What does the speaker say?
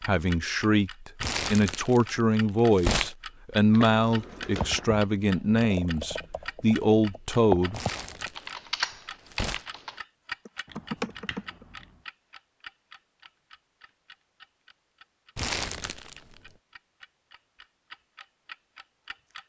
having shrieked in a torturing voice and mouthed extravagant names, the old toad